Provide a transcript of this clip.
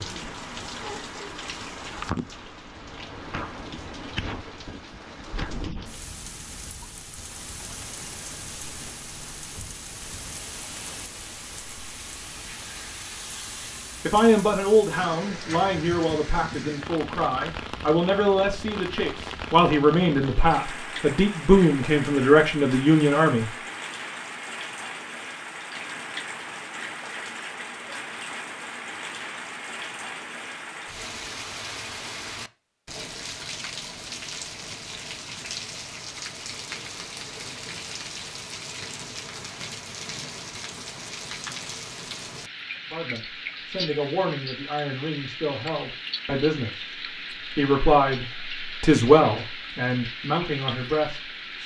If I am but an old hound, lying here while the pack is in full cry, I will nevertheless see the chase. While he remained in the path, a deep boom came from the direction of the Union Army. Hardman, sending a warning that the iron ring still held my business. He replied, "'Tis well," and mounting on her breast,